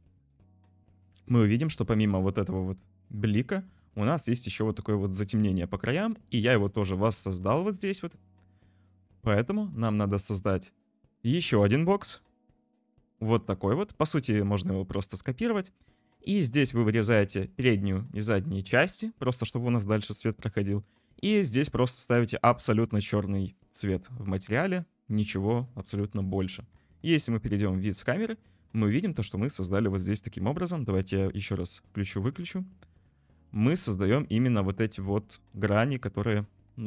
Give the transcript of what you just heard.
мы увидим, что помимо вот этого вот блика, у нас есть еще вот такое вот затемнение по краям, и я его тоже воссоздал вот здесь вот. Поэтому нам надо создать еще один бокс. Вот такой вот. По сути, можно его просто скопировать. И здесь вы вырезаете переднюю и задние части, просто чтобы у нас дальше свет проходил. И здесь просто ставите абсолютно черный цвет в материале, ничего абсолютно больше. Если мы перейдем в вид с камеры, мы увидим то, что мы создали вот здесь таким образом. Давайте я еще раз включу-выключу. Мы создаем именно вот эти вот грани, которые